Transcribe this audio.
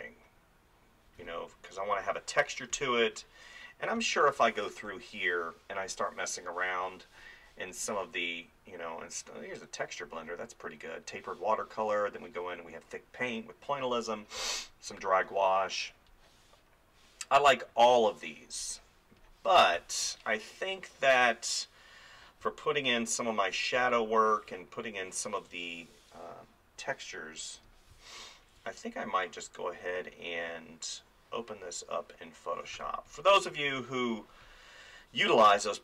you know, because I want to have a texture to it. And I'm sure if I go through here and I start messing around in some of the, you know, and here's a texture blender, that's pretty good. Tapered watercolor, then we go in and we have thick paint with pointillism, some dry gouache. I like all of these, but I think that for putting in some of my shadow work and putting in some of the textures, I think I might just go ahead and open this up in Photoshop. For those of you who utilize those